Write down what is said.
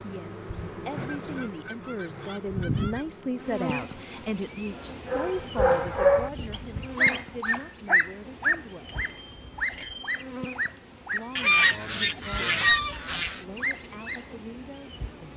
Yes, everything in the emperor's garden was nicely set out, and it reached so far that the gardener himself did not know where the end was. Long legs and claws floated out of the window and